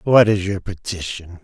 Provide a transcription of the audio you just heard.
What is your petition?